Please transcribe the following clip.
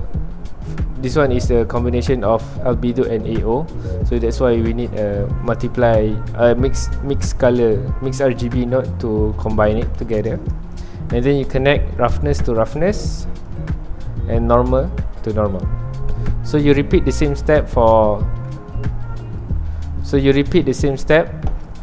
This one is a combination of albedo and AO, so that's why we need a mix color, mix RGB node to combine it together. And then you connect roughness to roughness and normal to normal. So you repeat the same step